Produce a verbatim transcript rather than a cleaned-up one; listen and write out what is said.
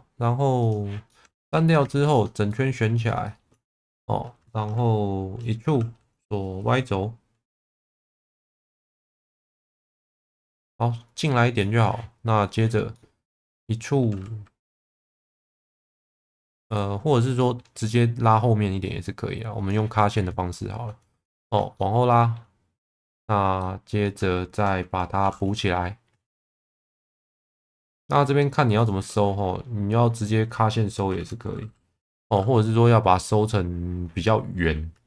然后删掉之后，整圈选起来，哦，然后一处锁 Y 轴，好，进来一点就好。那接着一处，呃，或者是说直接拉后面一点也是可以啊。我们用卡线的方式好了，哦，往后拉，那接着再把它补起来。 那这边看你要怎么收哦，你要直接卡线收也是可以哦，或者是说要把它收成比较圆